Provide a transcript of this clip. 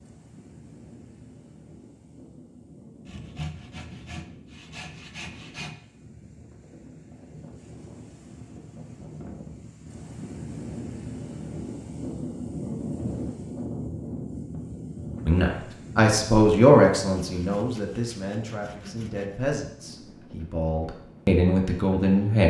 Knight, I suppose your excellency knows that this man traffics in dead peasants, he bawled. Maiden with the golden hair